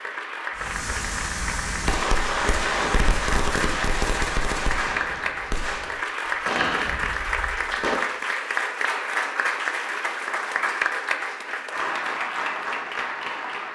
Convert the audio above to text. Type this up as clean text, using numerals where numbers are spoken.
(no speech)